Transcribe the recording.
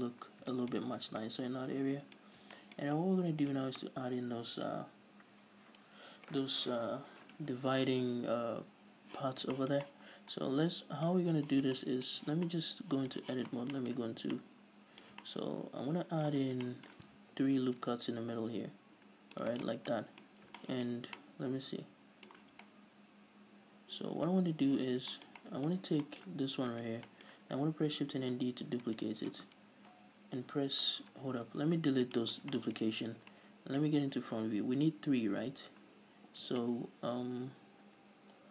look a little bit much nicer in that area. And what we're going to do now is to add in those dividing parts over there. So how we're going to do this is, let me just go into edit mode. Let me go into, so I'm going to add in 3 loop cuts in the middle here. Alright, like that. And let me see. So what I want to do is, I want to take this one right here. I want to press Shift and D to duplicate it. And press, hold up, let me delete those duplication. Let me get into front view. We need 3, right? So